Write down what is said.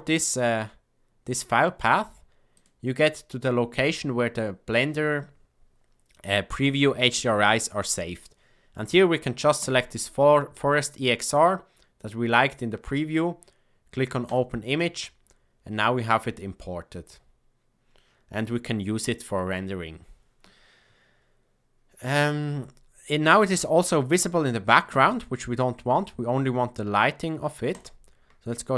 this this file path, you get to the location where the Blender preview HDRIs are saved. And here we can just select this Forest EXR that we liked in the preview, click on Open Image, and now we have it imported. And we can use it for rendering. And now it is also visible in the background, which we don't want. We only want the lighting of it. So let's go